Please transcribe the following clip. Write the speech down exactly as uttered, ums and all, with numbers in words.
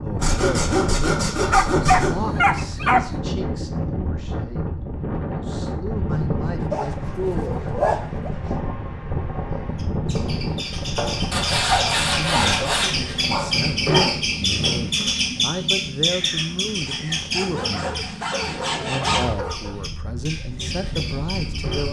Oh, his cheeks in poor shape. You slew my life by cruelty. I but veiled the mood in two of them. And all who were present and set the brides to their